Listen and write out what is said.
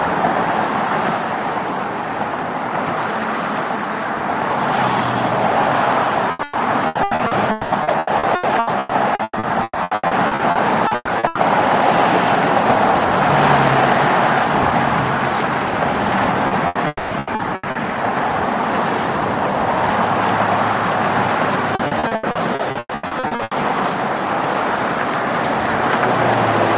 (no speech)